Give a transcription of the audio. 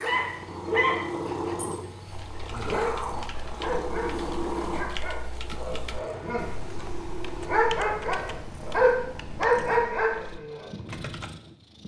(no speech)